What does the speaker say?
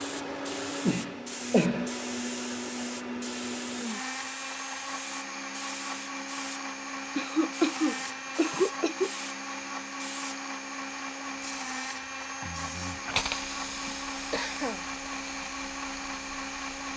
(no speech)